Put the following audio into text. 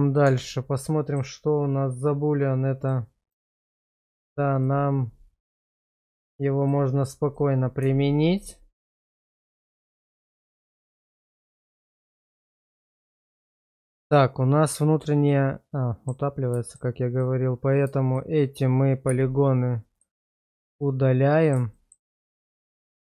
Дальше посмотрим, что у нас за булиан. Это, да, нам его можно спокойно применить. Так, у нас внутреннее утапливается, как я говорил, поэтому эти мы полигоны удаляем.